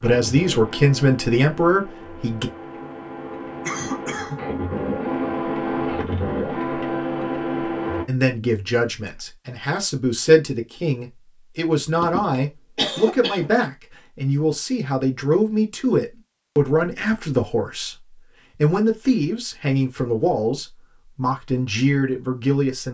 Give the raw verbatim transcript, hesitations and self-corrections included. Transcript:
But as these were kinsmen to the emperor, he and then give judgment. And Hassebu said to the king, "It was not I. Look at my back, and you will see how they drove me to it. I would run after the horse." And when the thieves, hanging from the walls, mocked and jeered at Virgilius and